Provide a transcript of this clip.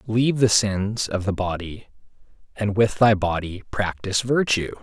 Leave the sins of the body, and with thy body practice virtue.